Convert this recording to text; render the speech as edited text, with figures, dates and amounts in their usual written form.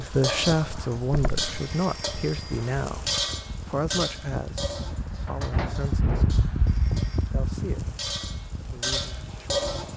The shafts of wonder should not pierce thee now, for as much as, following the senses, thou seest